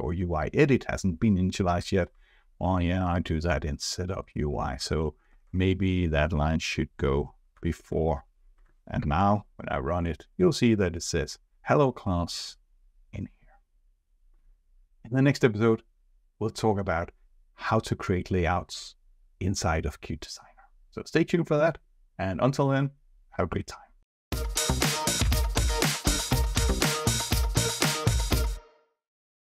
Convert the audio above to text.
or UI edit hasn't been initialized yet. Oh yeah, I do that in setup UI. So maybe that line should go before. And now when I run it, you'll see that it says hello class in here. In the next episode, we'll talk about how to create layouts inside of Qt Designer. So stay tuned for that. And until then, have a great time.